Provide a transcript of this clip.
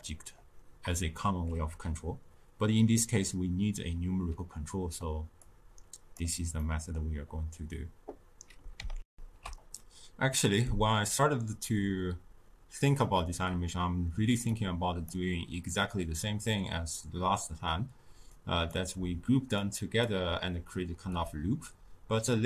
object as a common way of control. But in this case, we need a numerical control, so this is the method we are going to do. Actually, when I started to think about this animation, I'm really thinking about doing exactly the same thing as the last time, that we group them together and create a kind of loop. But